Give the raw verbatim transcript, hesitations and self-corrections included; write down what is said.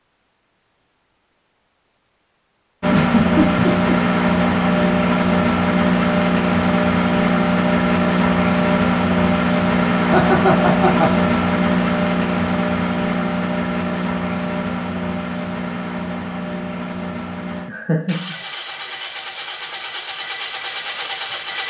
(no speech)